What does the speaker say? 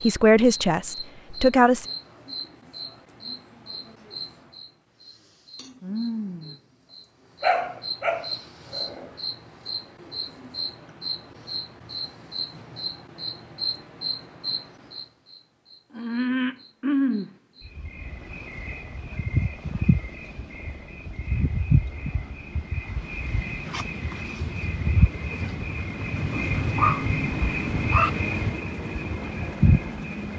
He squared his chest, took out a...